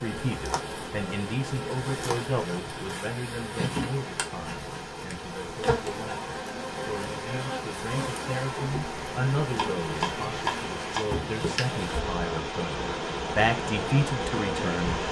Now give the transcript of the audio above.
repeated, and indecent overthrow doubled was better than death notice time, and to their hopeful laughter. For in the view the rank of Seraphim, another rose cautious to explode their second fire of thunder. Back defeated to return,